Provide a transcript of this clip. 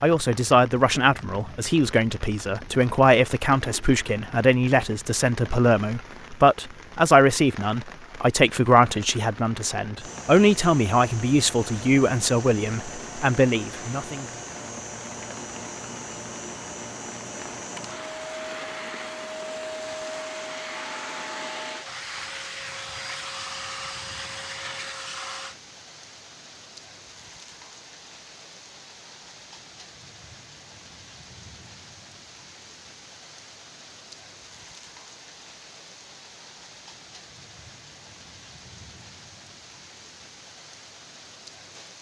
I also desired the Russian admiral, as he was going to Pisa, to inquire if the Countess Pushkin had any letters to send to Palermo, but, as I received none, I take for granted she had none to send. Only tell me how I can be useful to you and Sir William, and believe nothing...